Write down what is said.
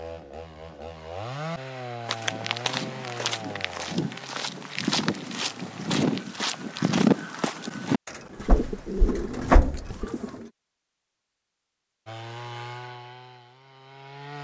(no speech)